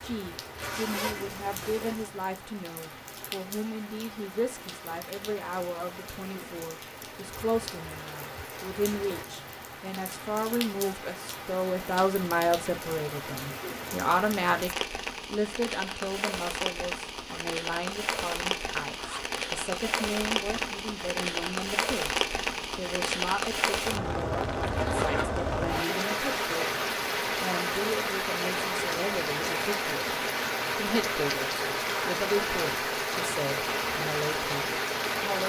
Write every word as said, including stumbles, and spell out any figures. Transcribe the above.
He, whom he would have given his life to know, for whom indeed he risked his life every hour of the twenty-four, was close to him now, within reach, and as far removed as though a thousand miles separated them. The automatic lifted until the muzzle was on a line with Carlin's eyes. The seconds nearing were even better known than the first. There was not a chicken more at sight that ran in a picture, and do it with amazing serenity as a picture. From headquarters, with a report, she said, in a low tone.